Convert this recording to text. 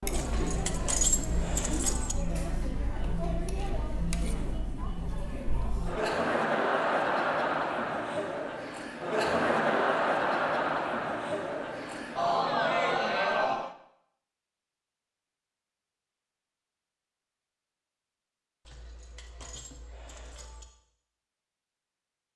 (no speech)